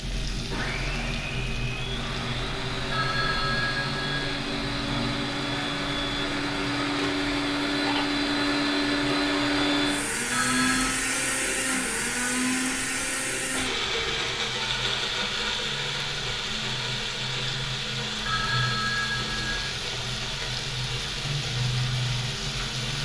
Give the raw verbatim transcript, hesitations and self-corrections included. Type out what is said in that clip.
(no speech)